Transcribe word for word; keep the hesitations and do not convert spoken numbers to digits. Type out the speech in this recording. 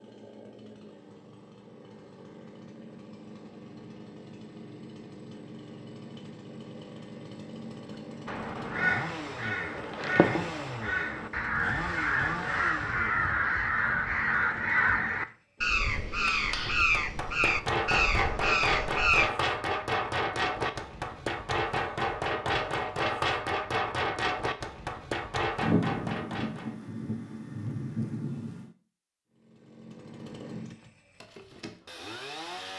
(no speech)